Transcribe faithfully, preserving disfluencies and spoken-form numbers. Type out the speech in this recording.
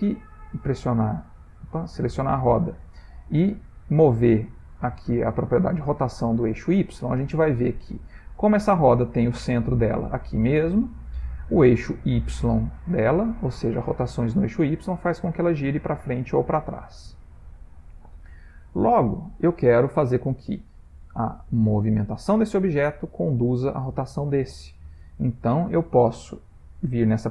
e pressionar, opa, selecionar a roda e mover aqui a propriedade de rotação do eixo Y, a gente vai ver que, como essa roda tem o centro dela aqui mesmo, o eixo Y dela, ou seja, rotações no eixo Y, faz com que ela gire para frente ou para trás. Logo, eu quero fazer com que a movimentação desse objeto conduza a rotação desse. Então, eu posso vir nessa